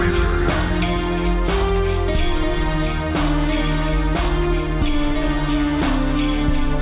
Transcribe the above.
(no speech)